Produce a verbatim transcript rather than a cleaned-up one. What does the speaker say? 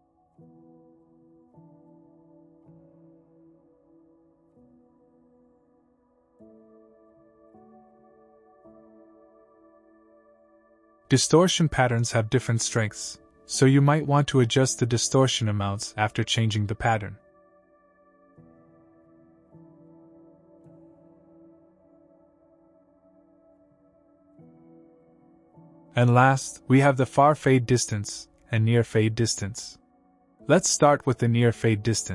Distortion patterns have different strengths, so you might want to adjust the distortion amounts after changing the pattern. And last, we have the far fade distance and near fade distance. Let's start with the near fade distance.